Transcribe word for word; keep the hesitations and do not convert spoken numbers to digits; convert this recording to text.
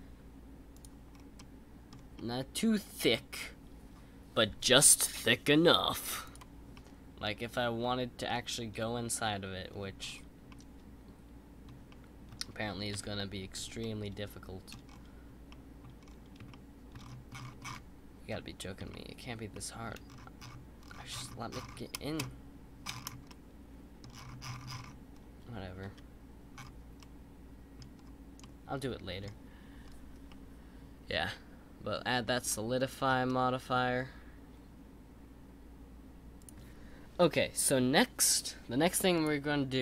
Not too thick, but just thick enough. Like if I wanted to actually go inside of it, which apparently is going to be extremely difficult. You gotta be joking me. It can't be this hard. Just let me get in. Whatever. I'll do it later. Yeah. But add that solidify modifier. Okay, so next, the next thing we're going to do